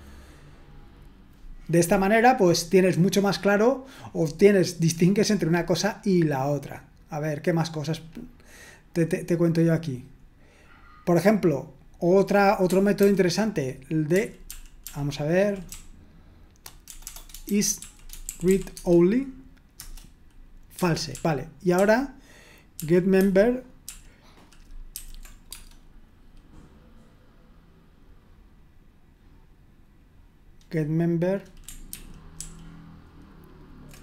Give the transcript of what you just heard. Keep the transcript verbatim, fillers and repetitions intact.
De esta manera, pues tienes mucho más claro, o tienes, distingues entre una cosa y la otra. A ver, ¿qué más cosas te, te, te cuento yo aquí? Por ejemplo, otra, otro método interesante, el de, vamos a ver, is read only, false, vale. Y ahora, get member, get member,